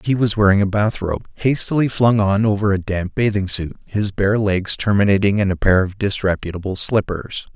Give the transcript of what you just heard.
He was wearing a bathrobe, hastily flung on over a damp bathing suit, his bare legs terminating in a pair of disreputable slippers.